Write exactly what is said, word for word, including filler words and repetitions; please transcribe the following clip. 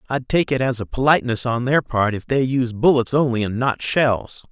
I'd take it as a politeness on their part if they used bullets only and not shells.